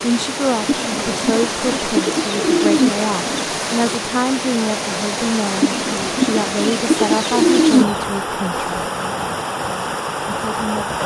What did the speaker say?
When she grew up, she proposed to a prince who was a great way off, and as the time drew near for her to be married, she got ready to set off on her journey to his country.